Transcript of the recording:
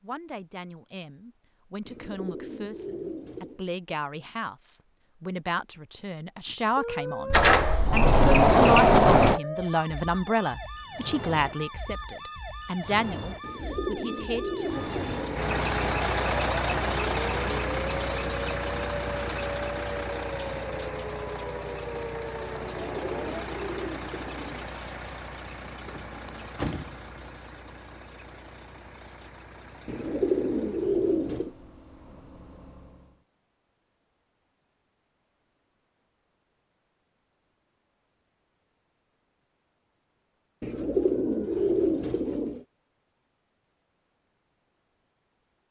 One day Daniel M. went to Colonel Macpherson at Blairgowrie House. When about to return, a shower came on, and the Colonel politely offered him the loan of an umbrella, which he gladly accepted. And Daniel, with his head 2 or 3 inches